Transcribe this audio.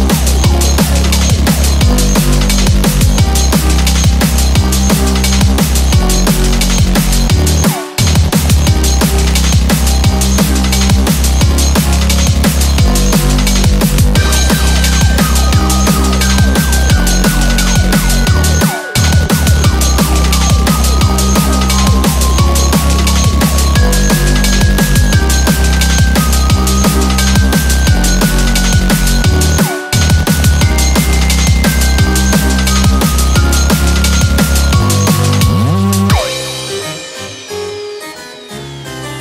(no speech)